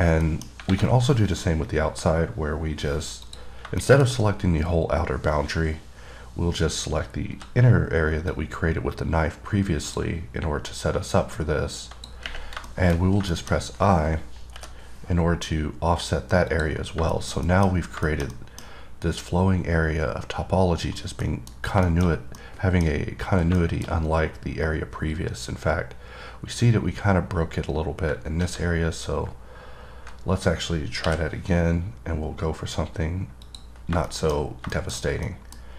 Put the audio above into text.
And we can also do the same with the outside, where we just, instead of selecting the whole outer boundary, we'll just select the inner area that we created with the knife previously in order to set us up for this. And we will just press I in order to offset that area as well. So now we've created this flowing area of topology just being having a continuity unlike the area previous. In fact, we see that we kind of broke it a little bit in this area, so let's actually try that again, and we'll go for something not so devastating.